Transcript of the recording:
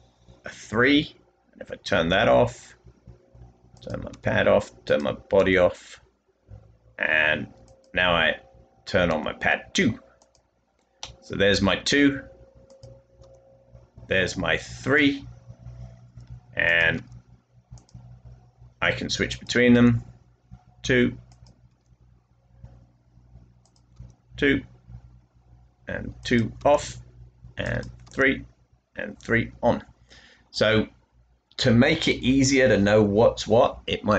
a 3. And if I turn that off, turn my pad off, turn my body off, and now I turn on my pad 2. So there's my 2, there's my 3, and I can switch between them. 2, 2, and 2 off, and 3, and 3 on. So to make it easier to know what's what, it might